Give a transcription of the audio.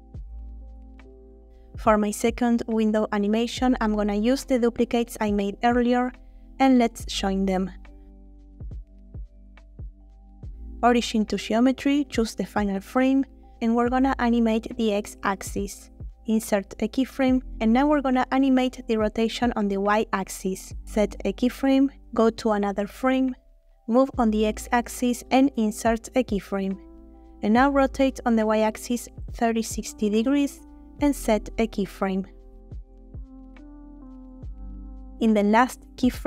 For my second window animation, I'm gonna use the duplicates I made earlier, and let's join them. Origin to geometry, choose the final frame, and we're gonna animate the x-axis. Insert a keyframe, and now we're gonna animate the rotation on the y-axis. Set a keyframe, go to another frame, move on the x-axis and insert a keyframe. And now rotate on the y-axis 30-60 degrees and set a keyframe. In the last keyframe,